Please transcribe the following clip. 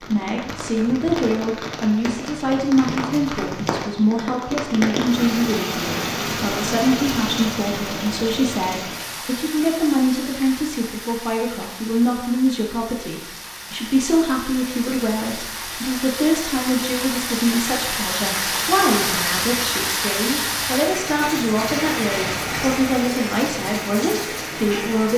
Meg, seeing that the real and used to deciding matters of importance, was more helpless than making changes easily, felt a sudden compassion for her, and so she said, "If you can get the money to the county seat before 5 o'clock, you will not lose your property. I should be so happy if you would wear it. It is the first time a jewel has given me such pleasure." "Why, you can have it," she exclaimed. "I never started you off in that way. Wasn't anything I said, was it?"